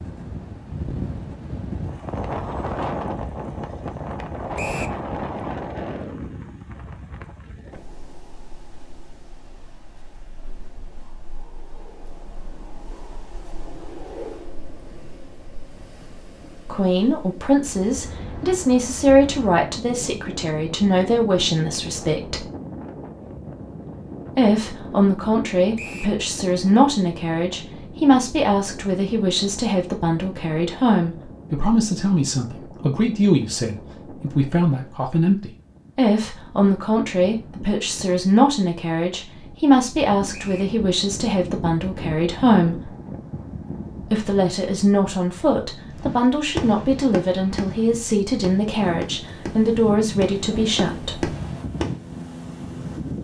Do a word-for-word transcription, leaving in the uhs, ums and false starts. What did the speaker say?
Queen or princes, it is necessary to write to their secretary to know their wish in this respect. If, on the contrary, the purchaser is not in a carriage, he must be asked whether he wishes to have the bundle carried home. You promised to tell me something. A great deal, you said, if we found that coffin empty. If, on the contrary, the purchaser is not in a carriage, he must be asked whether he wishes to have the bundle carried home. If the latter is not on foot, the bundle should not be delivered until he is seated in the carriage and the door is ready to be shut.